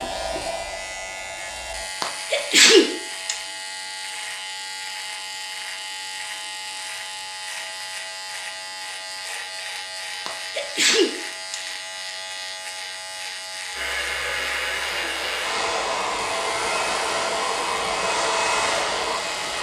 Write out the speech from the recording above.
(no speech)